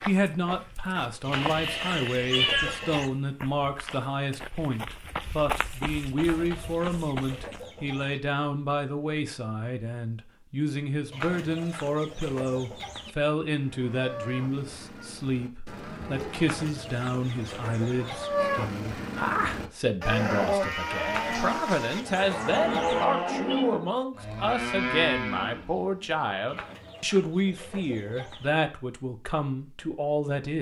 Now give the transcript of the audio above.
He had not passed on life's highway the stone that marks the highest point, but being weary for a moment, he lay down by the wayside and, using his burden for a pillow, fell into that dreamless sleep that kisses down his eyelids still. "Ah," said Pangloss the cat, "Providence has then brought you amongst us again, my poor child. Should we fear that which will come to all that is?